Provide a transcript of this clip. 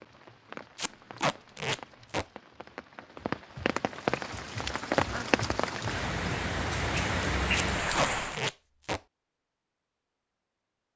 (no speech)